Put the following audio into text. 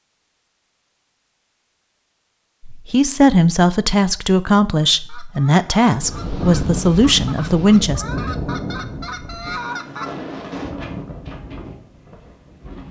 He set himself a task to accomplish, and that task was the solution of the Winchester.